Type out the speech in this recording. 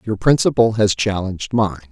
Your principal has challenged mine.